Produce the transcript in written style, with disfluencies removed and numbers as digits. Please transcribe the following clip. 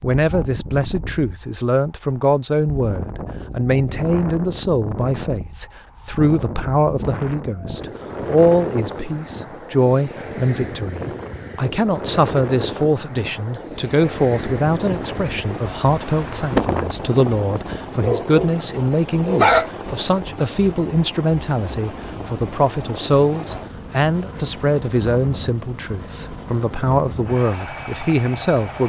Whenever this blessed truth is learnt from God's own word and maintained in the soul by faith through the power of the Holy Ghost, all is peace, joy, and victory. I cannot suffer this 4th edition to go forth without an expression of heartfelt thankfulness to the Lord for his goodness in making use of such a feeble instrumentality for the profit of souls and the spread of his own simple truth from the power of the world, if he himself were